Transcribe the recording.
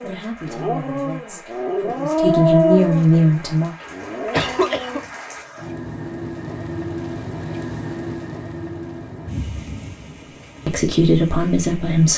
happy to hear her voice, for it was taking him nearer and nearer to mine. Executed upon Mazeppa himself.